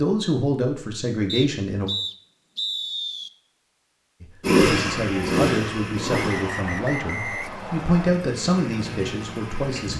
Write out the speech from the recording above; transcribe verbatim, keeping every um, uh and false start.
Those who hold out for segregation in a necessary as others would be separated from the lighter, we point out that some of these fishes were twice as